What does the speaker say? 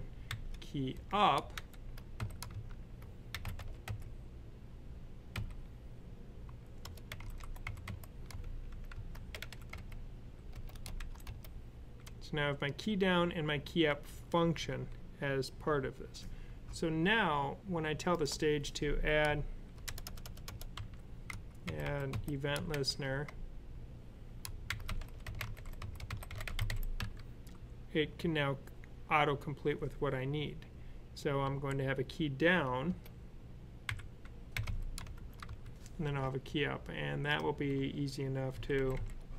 key up, so now I have my key down and my key up function as part of this. So now when I tell the stage to add event listener, it can now autocomplete with what I need. So I'm going to have a key down, and then I'll have a key up, and that will be easy enough to